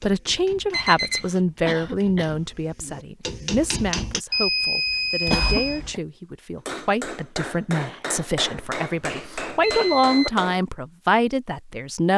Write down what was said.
But a change of habits was invariably known to be upsetting. Miss Mapp was hopeful that in a day or two he would feel quite a different man, sufficient for everybody, quite a long time, provided that there's no